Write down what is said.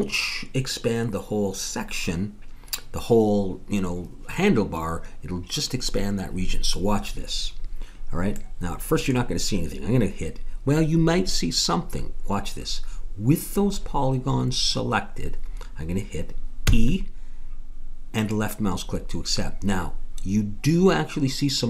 expand the whole section, the whole, handlebar. It'll just expand that region. So watch this. All right. Now, at first, you're not going to see anything. I'm going to hit. Well, you might see something. Watch this. With those polygons selected, I'm going to hit E and left mouse click to accept. Now, you do actually see some